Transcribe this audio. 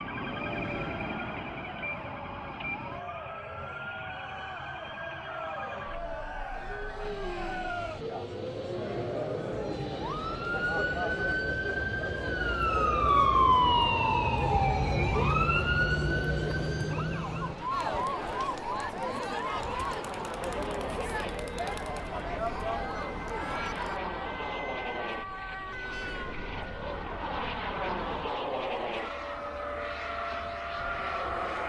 (no speech)